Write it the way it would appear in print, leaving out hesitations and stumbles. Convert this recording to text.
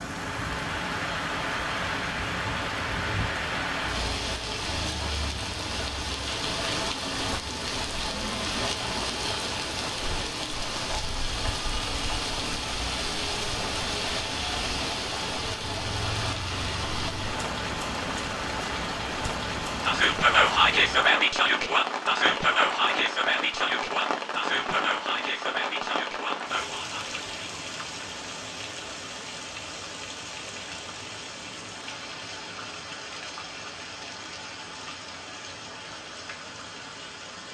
(no speech)